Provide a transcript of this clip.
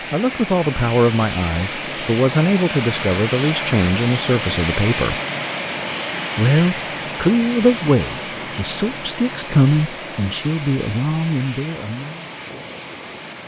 I looked with all the power of my eyes, but was unable to discover the least change in the surface of the paper. "Well, clear the way. The soap stick's coming, and she'll be along in there a minute."